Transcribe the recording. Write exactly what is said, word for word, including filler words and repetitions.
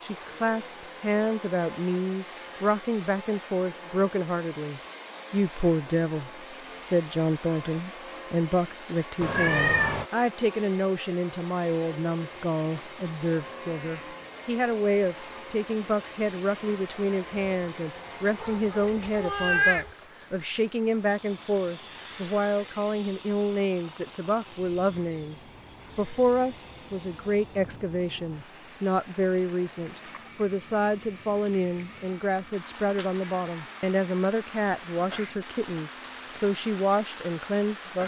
She clasped hands about knees, rocking back and forth broken-heartedly. "You poor devil," said John Thornton, and Buck licked his hand. "I've taken a notion into my old numbskull," observed Silver. He had a way of taking Buck's head roughly between his hands and resting his own head upon Buck's, of shaking him back and forth, the while calling him ill names that to Buck were love names. Before us was a great excavation, not very recent, for the sides had fallen in and grass had sprouted on the bottom, and as a mother cat washes her kittens, so she washed and cleansed Buck